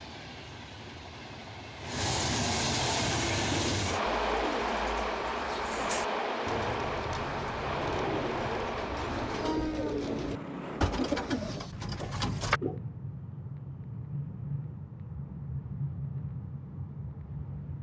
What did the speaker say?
(no speech)